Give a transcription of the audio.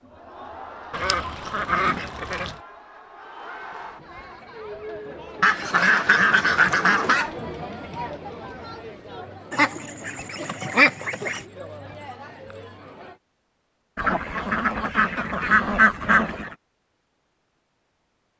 (no speech)